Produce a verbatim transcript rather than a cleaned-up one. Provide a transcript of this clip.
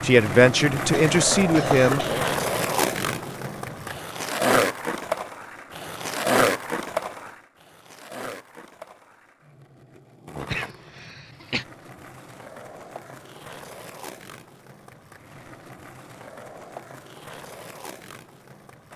She had ventured to intercede with him,